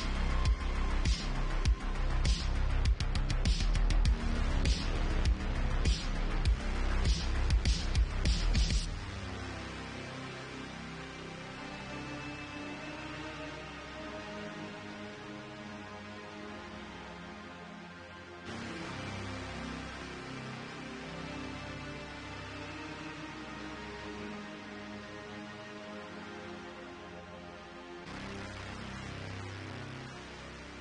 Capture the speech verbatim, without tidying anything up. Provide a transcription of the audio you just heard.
(no speech)